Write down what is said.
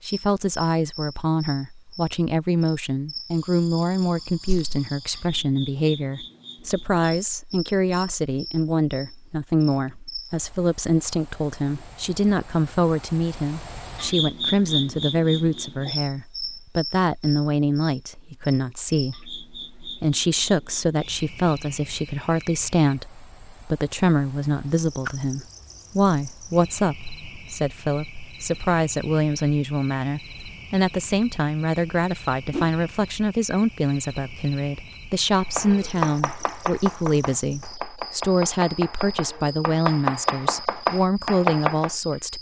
She felt his eyes were upon her, watching every motion, and grew more and more confused in her expression and behavior. Surprise and curiosity and wonder, nothing more. As Philip's instinct told him, she did not come forward to meet him. She went crimson to the very roots of her hair, but that, in the waning light, he could not see. And she shook so that she felt as if she could hardly stand, but the tremor was not visible to him. "Why, what's up?" said Philip, surprised at William's unusual manner, and at the same time rather gratified to find a reflection of his own feelings about Kinraid. The shops in the town were equally busy. Stores had to be purchased by the whaling masters, warm clothing of all sorts to